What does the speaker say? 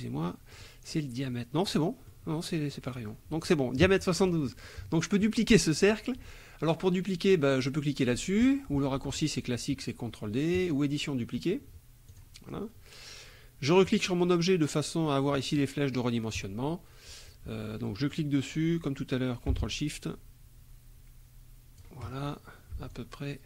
Excusez-moi, c'est le diamètre. Non, c'est bon. Non, c'est pas le rayon. Donc c'est bon, diamètre 72. Donc je peux dupliquer ce cercle. Alors pour dupliquer, je peux cliquer là-dessus, ou le raccourci c'est classique, c'est CTRL-D, ou édition dupliquer. Voilà. Je reclique sur mon objet de façon à avoir ici les flèches de redimensionnement. Donc je clique dessus, comme tout à l'heure, CTRL-SHIFT. Voilà, à peu près.